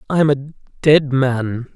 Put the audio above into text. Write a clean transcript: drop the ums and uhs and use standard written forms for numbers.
I am a dead man.